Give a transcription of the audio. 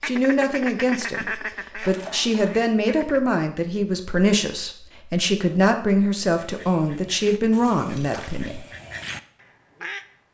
She knew nothing against him, but she had then made up her mind that he was pernicious, and she could not bring herself to own that she had been wrong in that opinion.